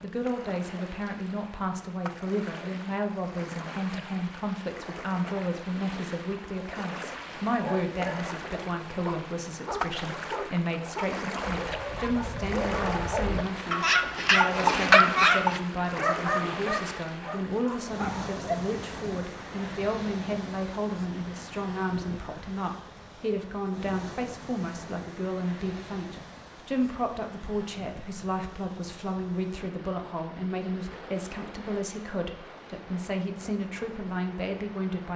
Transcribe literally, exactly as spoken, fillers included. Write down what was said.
The good old days have apparently not passed away forever, when mail robberies and hand-to-hand conflicts with armed robbers were matters of weekly occurrence. My word, that Missus Bitwine Kilworth was his expression, and made straight for the camp. Jim was standing by, saying nothing, while I was taking off the saddles and bridles and getting the horses going, when all of a sudden he gives a lurch forward, and if the old man hadn't laid hold of him in his strong arms and propped him up, he'd have gone down face foremost like a girl in a dead faint. Jim propped up the poor chap, whose lifeblood was flowing red through the bullet hole, and made him as comfortable as he could, and say he'd seen a trooper lying badly wounded by